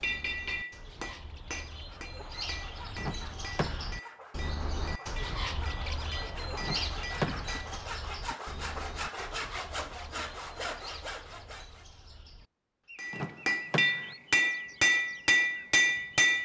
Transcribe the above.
(no speech)